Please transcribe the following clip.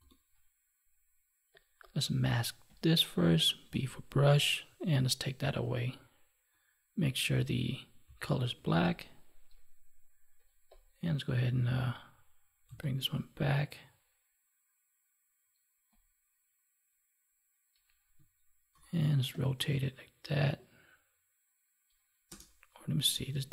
Let's mask this first, B for brush, and let's take that away. Make sure the color's black. And let's go ahead and bring this one back. And let's rotate it like that. Or let me see, let's